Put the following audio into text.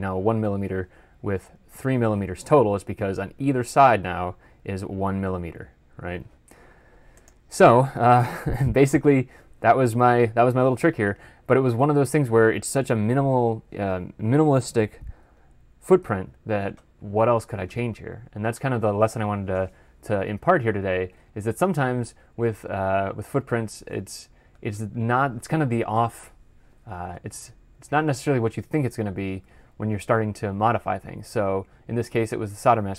now 1 millimeter with 3 millimeters total is because on either side now is 1 millimeter, right? So basically that was my little trick here, but it was one of those things where it's such a minimalistic footprint that what else could I change here? And that's kind of the lesson I wanted to impart here today, is that sometimes with footprints it's kind of the off, it's not necessarily what you think it's going to be when you're starting to modify things. So in this case it was the solder mask